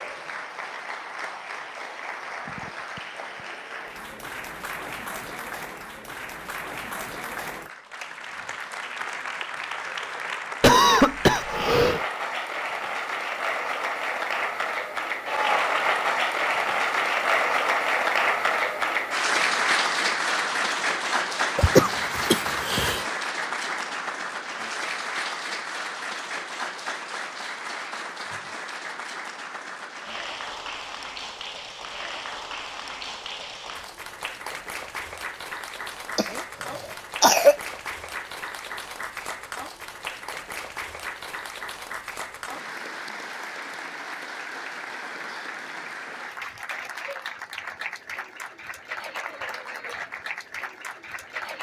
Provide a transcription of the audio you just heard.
(no speech)